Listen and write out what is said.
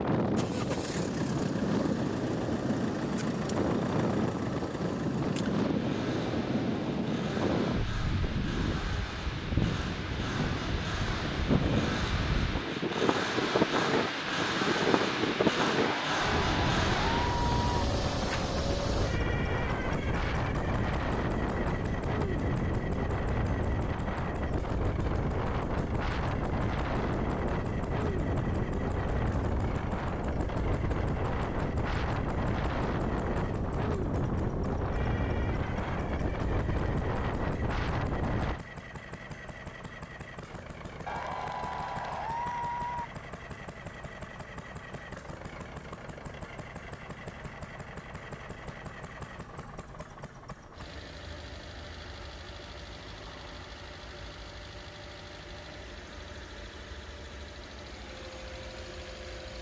(no speech)